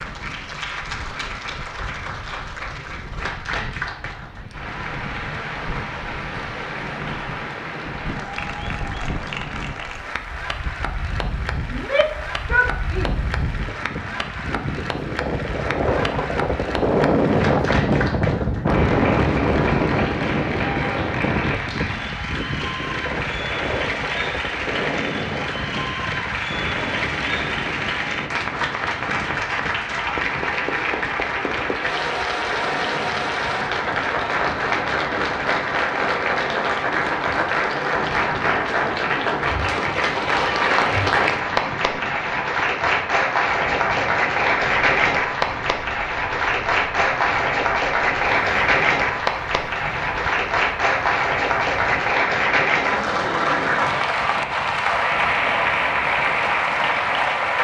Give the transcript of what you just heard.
(no speech)